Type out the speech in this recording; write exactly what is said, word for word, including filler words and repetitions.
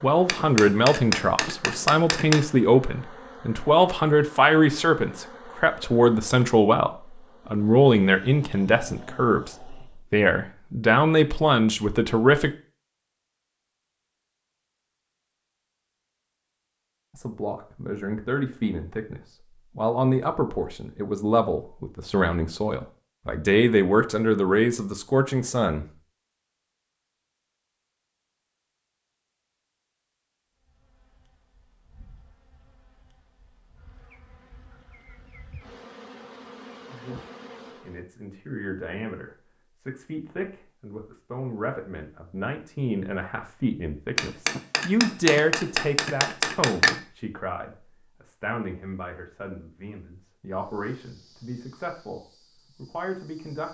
twelve hundred melting troughs were simultaneously opened, and twelve hundred fiery serpents crept toward the central well, unrolling their incandescent curves. There, down they plunged with the terrific... a block measuring thirty feet in thickness, while on the upper portion it was level with the surrounding soil. By day they worked under the rays of the scorching sun. In its interior diameter, six feet thick, and with a stone revetment of nineteen and a half feet in thickness. "You dare to take that tome?" she cried, astounding him by her sudden vehemence. The operation, to be successful, required to be conducted